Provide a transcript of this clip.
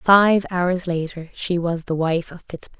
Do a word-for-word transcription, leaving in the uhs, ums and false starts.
Five hours later, she was the wife of Fitzpatrick.